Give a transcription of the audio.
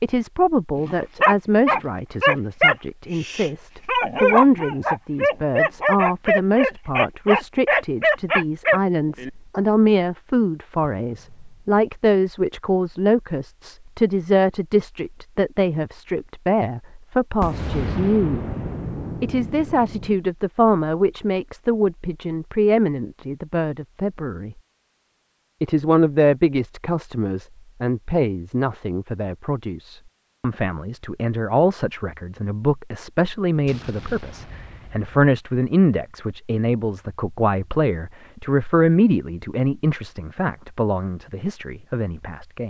It is probable that, as most writers on the subject insist, the wanderings of these birds are, for the most part, restricted to these islands, and are mere food forays, like those which cause locusts to desert a district that they have stripped bare for pastures new. It is this attitude of the farmer which makes the wood pigeon preeminently the bird of February. It is one of their biggest customers, and pays nothing for their produce. Some families to enter all such records in a book especially made for the purpose, and furnished with an index which enables the Kokwai player to refer immediately to any interesting fact belonging to the history of any past game.